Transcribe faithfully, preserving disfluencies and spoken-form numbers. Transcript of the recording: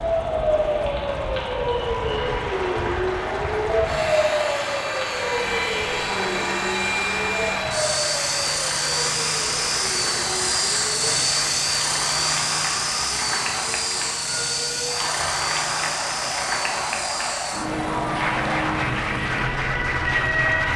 (no speech)